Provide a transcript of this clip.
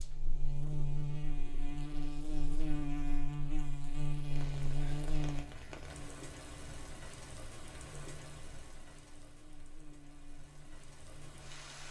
(no speech)